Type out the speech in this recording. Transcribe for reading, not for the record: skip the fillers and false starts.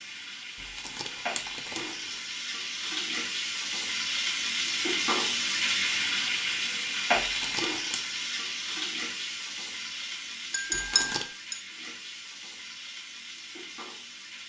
(no speech)